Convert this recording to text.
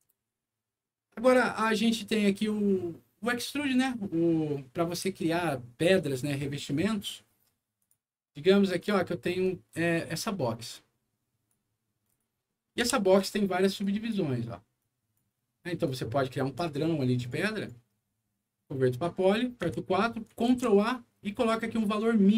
Agora, a gente tem aqui o Extrude, né? Para você criar pedras, né? Revestimentos. Digamos aqui, ó, que eu tenho essa box. E essa box tem várias subdivisões, ó. Então, você pode criar um padrão ali de pedra. Converto para poly, aperto 4, Ctrl A e coloca aqui um valor mínimo.